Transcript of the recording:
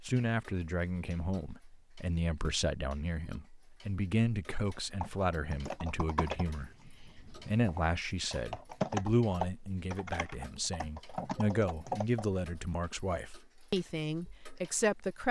Soon after, the dragon came home, and the emperor sat down near him, and began to coax and flatter him into a good humor. And at last she said, they blew on it and gave it back to him, saying, now go and give the letter to Mark's wife. Anything except the